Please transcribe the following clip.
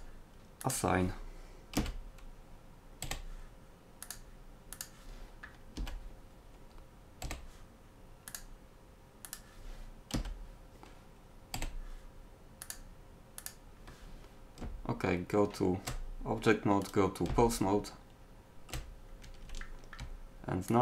assign. Okay, go to object mode, go to pose mode, and now